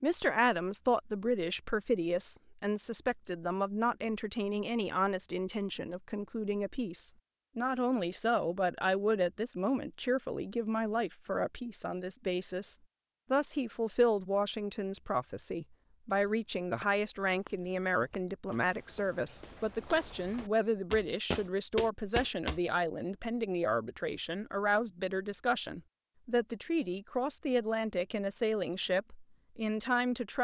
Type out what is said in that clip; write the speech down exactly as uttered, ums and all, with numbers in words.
Mister Adams thought the British perfidious, and suspected them of not entertaining any honest intention of concluding a peace. Not only so, but I would at this moment cheerfully give my life for a peace on this basis. Thus he fulfilled Washington's prophecy by reaching the highest rank in the American diplomatic service. But the question whether the British should restore possession of the island pending the arbitration aroused bitter discussion. That the treaty crossed the Atlantic in a sailing ship in time to travel